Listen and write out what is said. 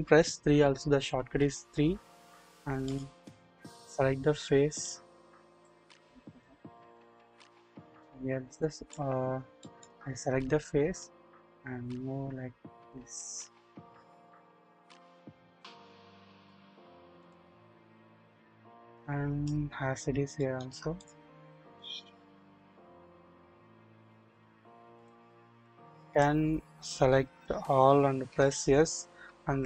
press 3 also, the shortcut is 3, and select the face. Yes, this I select the face and move like this. And as it is here also. Can select all and press yes, and